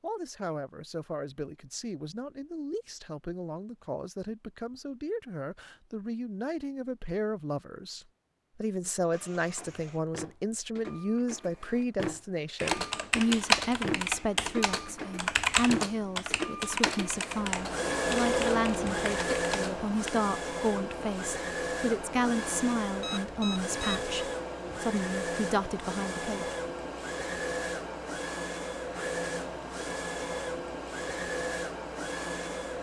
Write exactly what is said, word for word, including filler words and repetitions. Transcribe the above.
Wallace, however, so far as Billy could see, was not in the least helping along the cause that had become so dear to her, the reuniting of a pair of lovers. But even so, it's nice to think one was an instrument used by predestination. The news of Evelyn sped through Axphain and the hills with the swiftness of fire. The light of a lantern played fitfully upon his dark, gaunt face, with its gallant smile and ominous patch. Suddenly, he darted behind the coach.